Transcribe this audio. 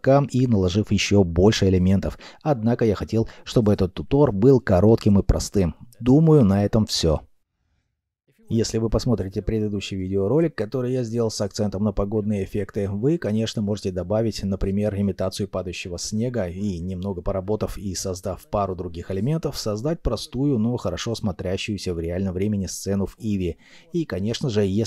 и наложив еще больше элементов. Однако я хотел, чтобы этот тутор был коротким и простым. Думаю, на этом все. Если вы посмотрите предыдущий видеоролик, который я сделал с акцентом на погодные эффекты, вы, конечно, можете добавить, например, имитацию падающего снега и, немного поработав и создав пару других элементов, создать простую, но хорошо смотрящуюся в реальном времени сцену в Eevee. И, конечно же, если